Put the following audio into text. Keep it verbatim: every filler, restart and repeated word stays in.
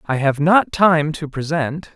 I have not time to present.